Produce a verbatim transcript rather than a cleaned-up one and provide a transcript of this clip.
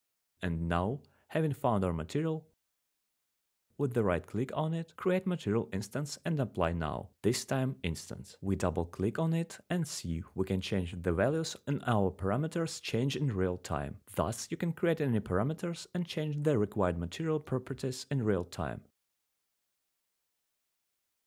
And now, having found our material, with the right click on it, create material instance and apply now, this time instance. We double click on it and see we can change the values and our parameters change in real time. Thus, you can create any parameters and change the required material properties in real time.